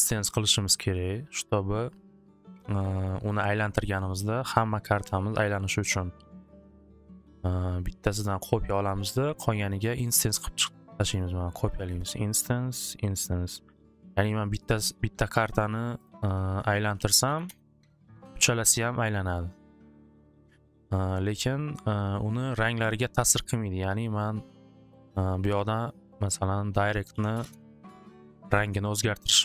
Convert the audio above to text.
sense qilishimiz kerak, чтобы uni aylantirganimizda hamma kartamiz aylanishi uchun bittasidan kopiya olamizda, qolganiga instance qilib tashlaymiz. Mana kopiyalaymiz. Instance. Ya'ni men bitta kartani aylantirsam, uchalasi ham aylanadi. Lekin uni ranglariga ta'sir qilmaydi. Ya'ni men bu yoqda masalan directni rangini o'zgartirish